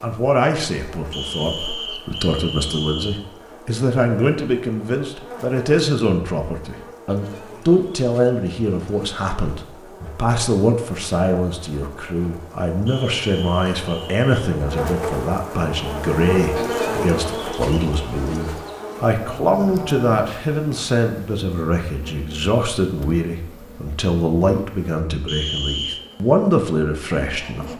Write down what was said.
And what I say, Portlethorpe, retorted Mr. Lindsay, is that I'm going to be convinced that it is his own property. And don't tell anybody here of what's happened. Pass the word for silence to your crew. I'd never shed my eyes for anything as I did for that badge in grey against cloudless blue. I clung to that heaven-sent bit of wreckage, exhausted and weary, until the light began to break in the east. Wonderfully refreshed now.